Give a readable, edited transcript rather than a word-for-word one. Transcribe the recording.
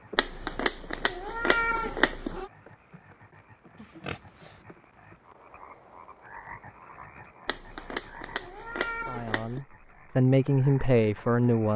Then making him pay for a new one.